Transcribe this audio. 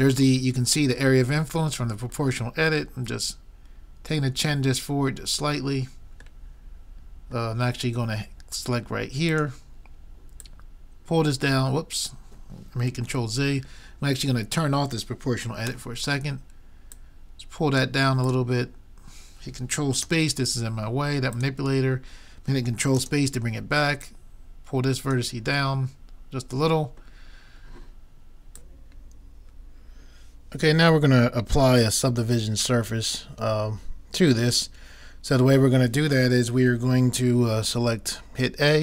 There's you can see the area of influence from the proportional edit. I'm just taking the chin just forward just slightly. I'm actually going to select right here. Pull this down. Whoops. Make Control Z. I'm actually going to turn off this proportional edit for a second. Let's pull that down a little bit. Hit Control Space. This is in my way. That manipulator. Hit Control Space to bring it back. Pull this vertex down just a little. Okay, now we're going to apply a subdivision surface to this. So the way we're going to do that is we are going to hit A.